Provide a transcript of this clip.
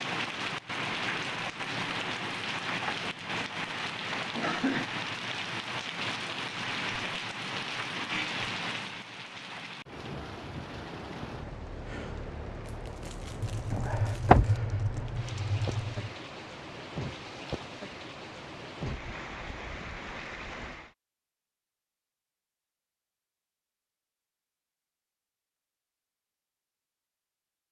(no speech)